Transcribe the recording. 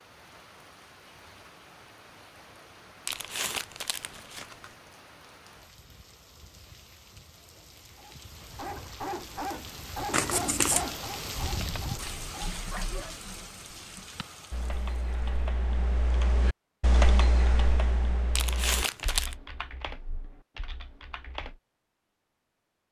(no speech)